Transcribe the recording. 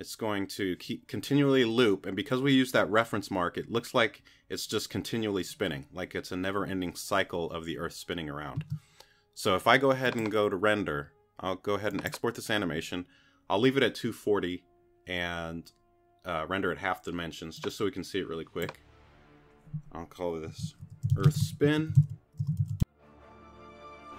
it's going to continually loop, and because we use that reference mark, it looks like it's just continually spinning, like it's a never-ending cycle of the Earth spinning around. So if I go ahead and go to render, I'll go ahead and export this animation. I'll leave it at 240 and render at half dimensions just so we can see it really quick. I'll call this Earth spin.